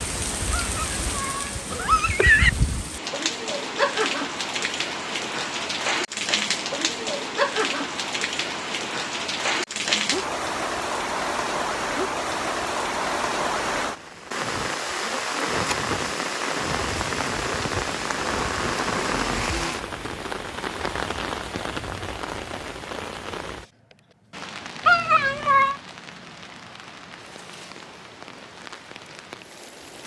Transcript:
(no speech)